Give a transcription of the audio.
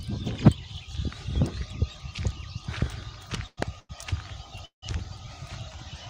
(no speech)